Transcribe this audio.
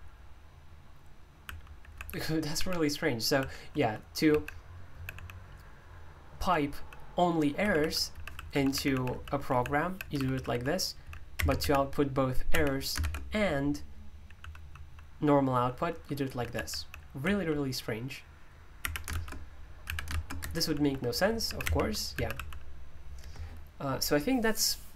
That's really strange. So yeah, to pipe only errors into a program, you do it like this, but to output both errors and normal output, you do it like this. Really, really strange. This would make no sense, of course, yeah. So I think that's